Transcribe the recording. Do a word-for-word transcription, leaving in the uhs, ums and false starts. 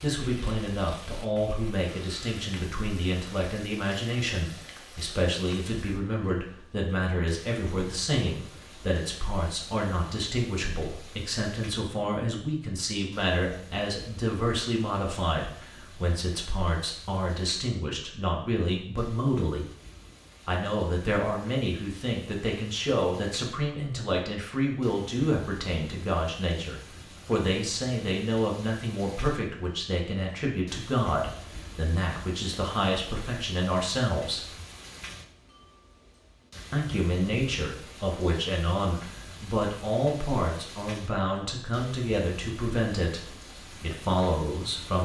This will be plain enough to all who make a distinction between the intellect and the imagination, especially if it be remembered that matter is everywhere the same, that its parts are not distinguishable, except in so far as we conceive matter as diversely modified, whence its parts are distinguished, not really, but modally. I know that there are many who think that they can show that supreme intellect and free will do appertain to God's nature, for they say they know of nothing more perfect which they can attribute to God than that which is the highest perfection in ourselves. A human nature, of which anon, but all parts are bound to come together to prevent it. It follows from